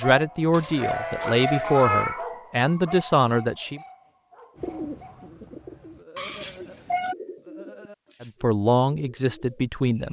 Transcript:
dreaded the ordeal that lay before her, and the dishonor that she had for long existed between them.